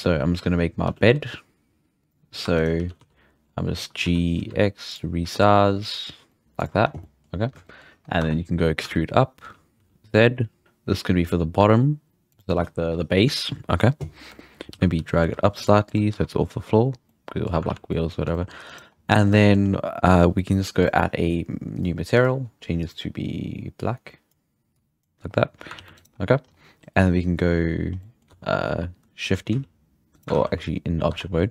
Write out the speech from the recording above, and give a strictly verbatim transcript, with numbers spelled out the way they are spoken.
So I'm just going to make my bed. So I'm just G X resize like that. Okay. And then you can go extrude up. Z. This is going to be for the bottom. So like the, the base. Okay. Maybe drag it up slightly so it's off the floor. Because it'll have like wheels or whatever. And then uh, we can just go add a new material. Change this to be black. Like that. Okay. And we can go uh, shifty. Or actually in object mode.